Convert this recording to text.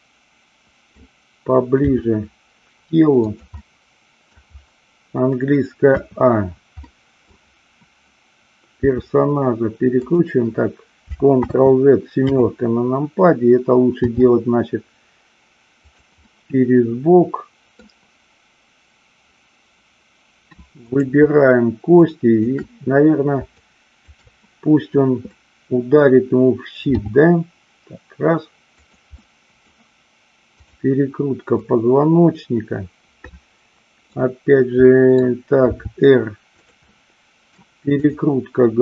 поближе к телу. Английское А. Персонажа перекручиваем так. Ctrl-Z, семерка на нампаде. Это лучше делать, значит, через бок. Выбираем кости и, наверное, пусть он ударит ему в щит, да? Так, раз. Перекрутка позвоночника. Опять же, так, R. Перекрутка